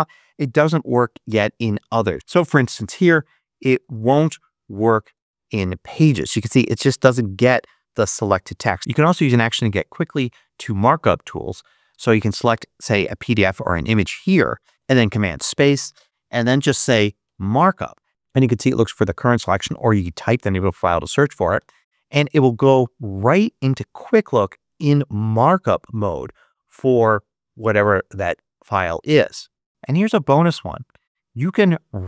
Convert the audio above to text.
it doesn't work yet in others. So for instance, here, it won't work in Pages. You can see it just doesn't get the selected text. You can also use an action to get quickly to markup tools. So you can select, say, a PDF or an image here, and then Command Space, and then just say markup. And you can see it looks for the current selection, or you can type the name of the file to search for it, and it will go right into Quick Look in markup mode for whatever that file is. And here's a bonus one. You can